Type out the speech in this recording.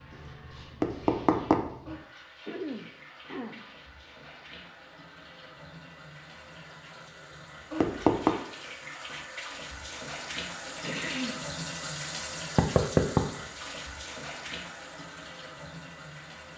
(no speech)